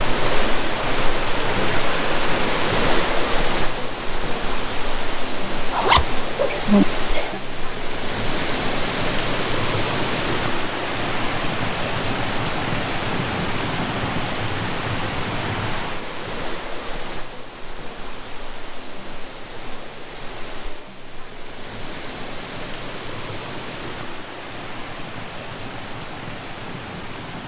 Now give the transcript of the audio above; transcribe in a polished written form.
(no speech)